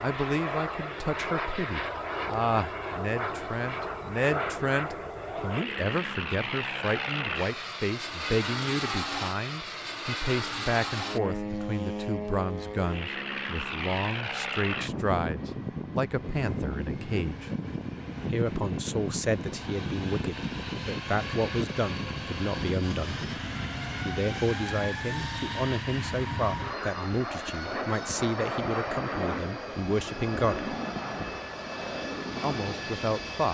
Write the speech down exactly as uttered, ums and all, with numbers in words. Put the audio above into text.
I believe I could touch her pity. Ah, Ned Trent, Ned Trent, can you ever forget her frightened white face begging you to be kind? He paced back and forth between the two bronze guns with long, straight strides, like a panther in a cage. Hereupon Saul said that he had been wicked, but that what was done could not be undone. He therefore desired him to honor him so far that the multitude might see that he would accompany him in worshiping God. Almost without thought